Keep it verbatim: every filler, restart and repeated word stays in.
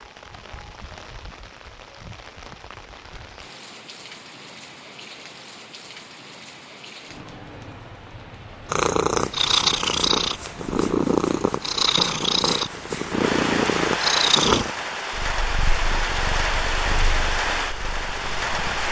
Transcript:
(no speech)